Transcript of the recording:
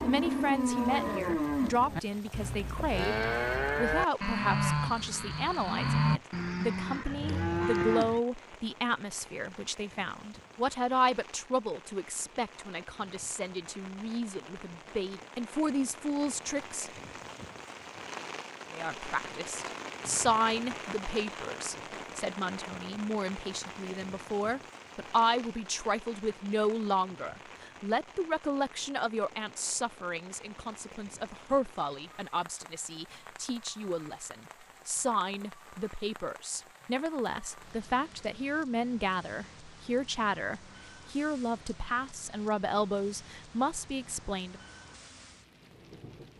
The many friends he met here dropped in because they craved, without perhaps consciously analyzing it, the company, the glow, the atmosphere which they found. What had I but trouble to expect when I condescended to reason with a babe? And for these fools' tricks, they are practiced. Sign the papers, said Montoni, more impatiently than before. But I will be trifled with no longer. Let the recollection of your aunt's sufferings in consequence of her folly and obstinacy teach you a lesson. Sign the papers. Nevertheless, the fact that here men gather, here chatter, here love to pass and rub elbows, must be explained.